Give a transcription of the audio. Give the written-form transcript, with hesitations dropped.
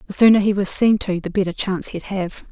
The sooner he was seen to, the better chance he'd have.